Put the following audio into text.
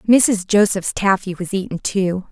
Mrs. Joseph's taffy was eaten too.